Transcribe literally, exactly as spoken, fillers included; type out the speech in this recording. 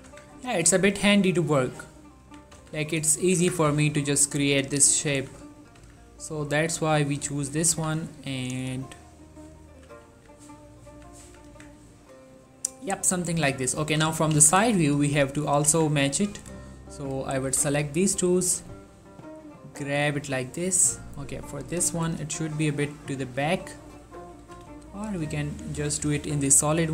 Yeah, it's a bit handy to work. Like it's easy for me to just create this shape. So that's why we choose this one. And yep, something like this. Okay, now from the side view we have to also match it. So I would select these tools, grab it like this. Okay, for this one it should be a bit to the back, or we can just do it in the solid